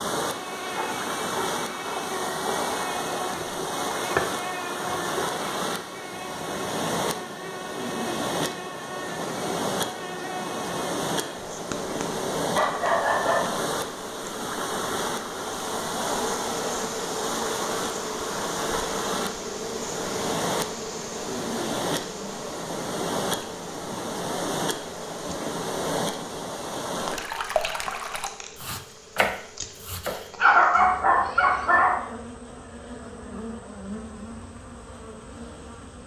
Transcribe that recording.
(no speech)